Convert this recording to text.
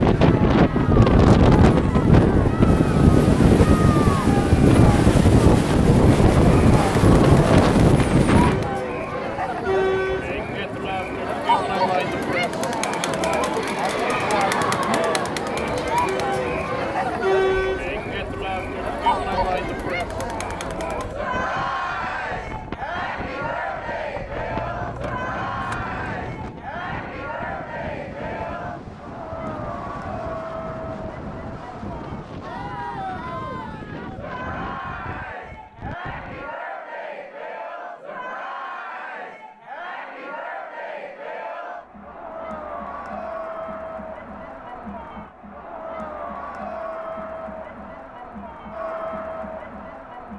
(no speech)